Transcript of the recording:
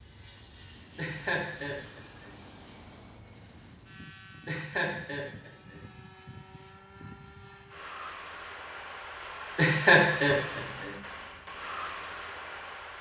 (no speech)